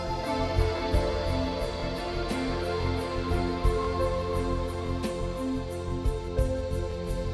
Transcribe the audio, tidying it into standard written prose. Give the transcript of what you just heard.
(no speech)